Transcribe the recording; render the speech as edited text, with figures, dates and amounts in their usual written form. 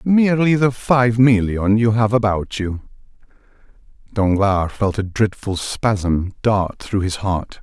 merely the 5 million you have about you." Danglars felt a dreadful spasm dart through his heart.